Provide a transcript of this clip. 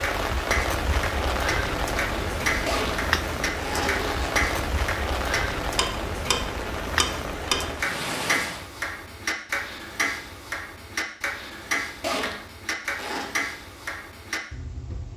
(no speech)